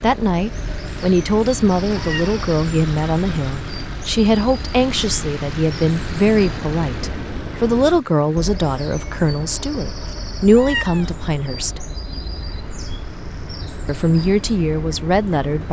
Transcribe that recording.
That night, when he told his mother of the little girl he had met on the hill, she had hoped anxiously that he had been very polite, for the little girl was a daughter of Colonel Stuart, newly come to Pinehurst. From year to year was red lettered